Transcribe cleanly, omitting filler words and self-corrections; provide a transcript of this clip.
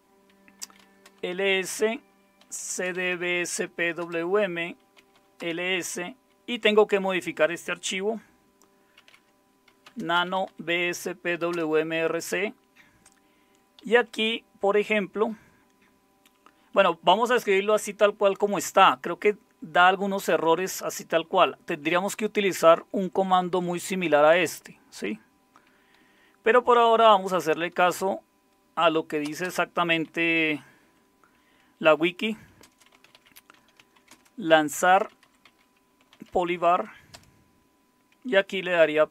ls cdbspwm ls y tengo que modificar este archivo nano bspwmrc. Y aquí, por ejemplo, bueno, vamos a escribirlo así tal cual como está. Creo que da algunos errores así tal cual. Tendríamos que utilizar un comando muy similar a este, ¿sí? Pero por ahora vamos a hacerle caso a lo que dice exactamente la wiki. Lanzar polyvar. Y aquí le daría